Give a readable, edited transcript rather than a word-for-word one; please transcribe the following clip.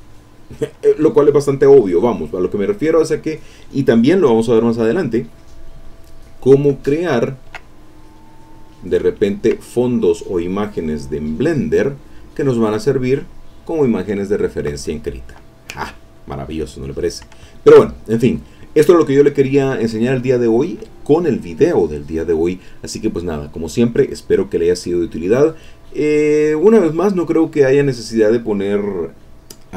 Lo cual es bastante obvio, vamos, a lo que me refiero es a que, y también lo vamos a ver más adelante, cómo crear de repente fondos o imágenes de Blender que nos van a servir como imágenes de referencia en Krita. ¡Ah! Maravilloso, ¿no le parece? Pero bueno, en fin, esto es lo que yo le quería enseñar el día de hoy con el video del día de hoy. Así que pues nada, como siempre, espero que le haya sido de utilidad. Una vez más, no creo que haya necesidad de poner